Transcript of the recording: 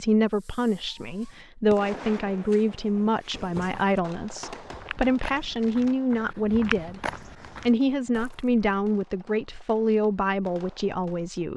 He never punished me, though I think I grieved him much by my idleness. But in passion he knew not what he did, and he has knocked me down with the great folio Bible which he always used.